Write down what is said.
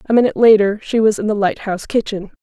A minute later, she was in the lighthouse kitchen.